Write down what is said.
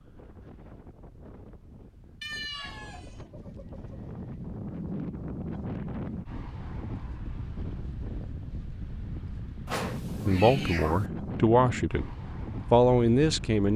Baltimore to Washington. Following this came a